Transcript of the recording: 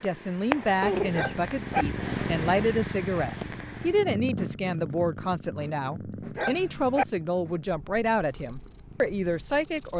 Destin leaned back in his bucket seat and lighted a cigarette. He didn't need to scan the board constantly now. Any trouble signal would jump right out at him. Either psychic or